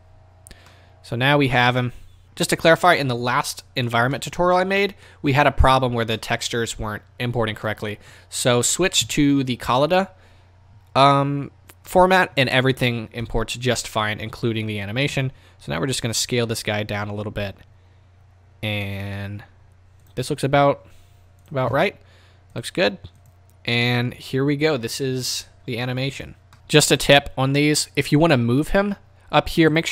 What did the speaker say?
So now we have him. Just to clarify, in the last environment tutorial I made, we had a problem where the textures weren't importing correctly. So switch to the Collida format and everything imports just fine, including the animation. So now we're just going to scale this guy down a little bit. And this looks about right. Looks good. And here we go. This is the animation. Just a tip on these, if you want to move him up here, make sure